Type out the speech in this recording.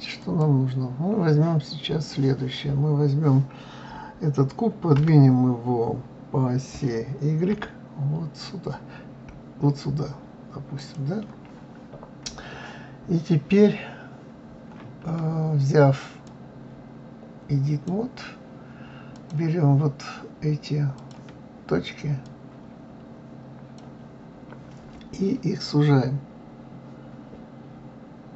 Что нам нужно? Мы возьмем сейчас следующее. Мы возьмем этот куб, подвинем его по оси Y вот сюда, допустим, да? И теперь, взяв Edit Mode, берем вот эти точки и их сужаем.